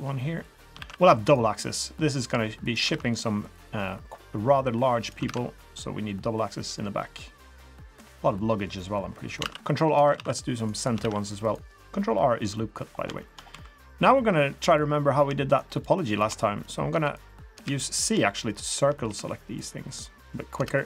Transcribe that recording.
one here. We'll have double access. This is going to be shipping some rather large people, so we need double access in the back. A lot of luggage as well, I'm pretty sure. Control R, let's do some center ones as well. Control R is loop cut, by the way. Now we're going to try to remember how we did that topology last time. So I'm going to use C actually to circle select these things a bit quicker.